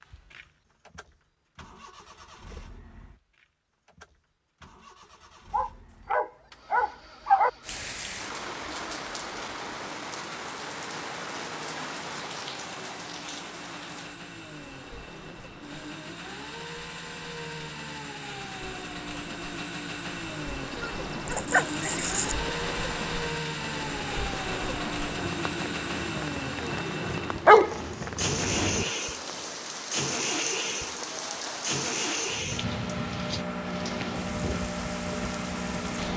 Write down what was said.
(no speech)